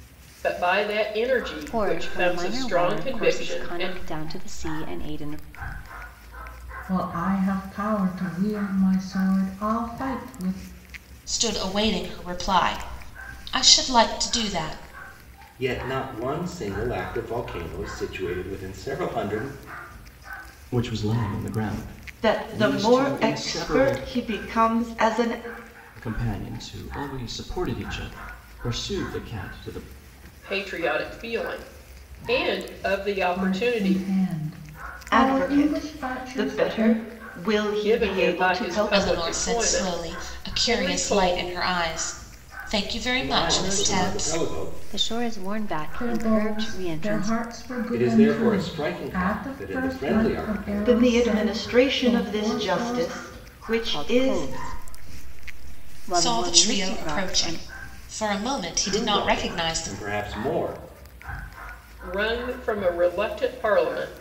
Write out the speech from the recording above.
But by that energy, which comes of strong conviction, and down to the sea and aid in. Well, I have power to wield my sword. I'll fight with. Stood awaiting her reply. I should like to do that. Yet not one single active volcano is situated within several hundred. Which was laying on the ground. That the more expert he becomes as an. Companions who always supported each other, pursued the cat to the patriotic feeling, and of the opportunity. Advocate, the better will he be able to help. Eleanor said slowly, a curious light in her eyes. Thank you very much, Miss Tebbs. The shore is worn back in curved re-entrance. It is therefore a striking fact that in the friendly archipelago, then the administration of this justice, which is... Saw the trio approaching. For a moment he did not recognize them. Perhaps more. Wrung from a reluctant Parliament,